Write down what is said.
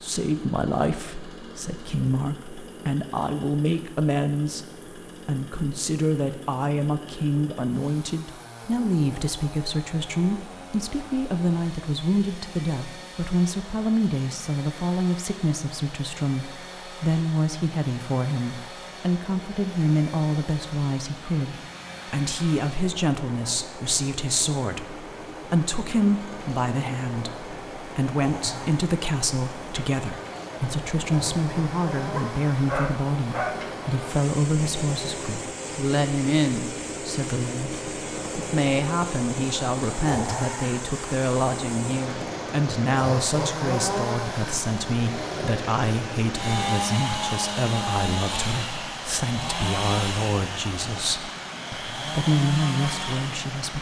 "Save my life," said King Mark, "and I will make amends, and consider that I am a king anointed." Now leave to speak of Sir Tristram, and speak we of the knight that was wounded to the death. But when Sir Palomides saw the falling of sickness of Sir Tristram, then was he heavy for him, and comforted him in all the best wise he could. And he of his gentleness received his sword, and took him by the hand, and went into the castle together. And Sir Tristram smote him harder, and bare him for the body, and he fell over his horse's croup. "Let him in," said the lord. "It may happen he shall repent that they took their lodging here. And now such grace God hath sent me, that I hate her as much as ever I loved her. Thanked be our Lord Jesus." But no man wist where she was